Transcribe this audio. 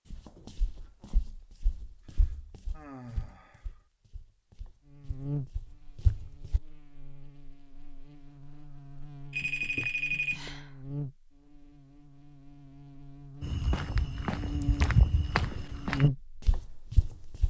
(no speech)